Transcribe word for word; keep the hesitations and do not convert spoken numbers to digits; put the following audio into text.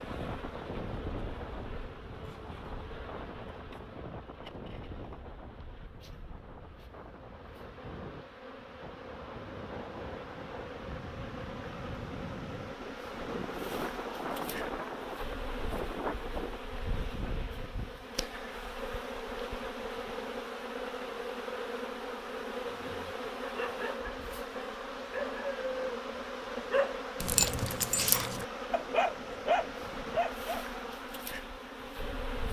(no speech)